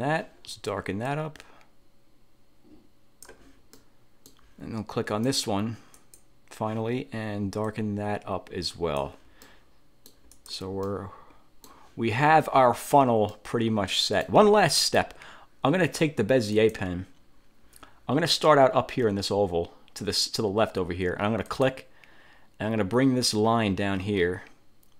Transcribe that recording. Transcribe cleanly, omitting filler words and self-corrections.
Let's darken that up. And I'll click on this one finally and darken that up as well. So we have our funnel pretty much set. One last step. I'm going to take the Bezier pen. I'm going to start out up here in this oval to the left over here. And I'm going to click and I'm going to bring this line down here